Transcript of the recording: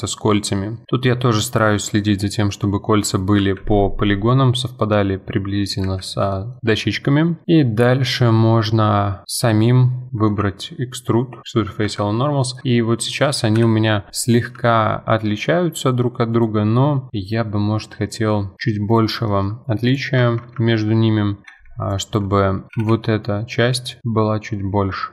с кольцами. Тут я тоже стараюсь следить за тем, чтобы кольца были по полигонам, совпадали приблизительно с дощечками. И дальше можно самим выбрать Extrude Face All Normals. И вот сейчас они у меня слегка отличаются друг от друга, но я бы, может, хотел чуть большего отличия между ними, чтобы вот эта часть была чуть больше.